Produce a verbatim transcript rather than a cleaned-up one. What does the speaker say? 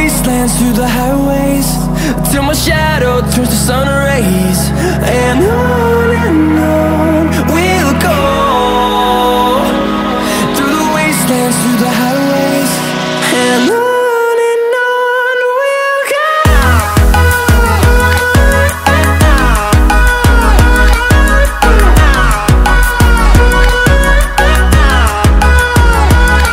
Wastelands through the highways, till my shadow turns to sun rays. And on and on we'll go, through the wastelands, through the highways. And on.